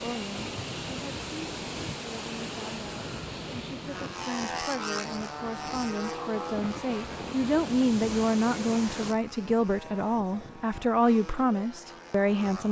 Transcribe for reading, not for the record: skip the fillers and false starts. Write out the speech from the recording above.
Olha, estava aqui organizada and she took a strange pleasure in the correspondence for its own sake. You don't mean that you are not going to write to Gilbert at all, after all you promised? Very handsome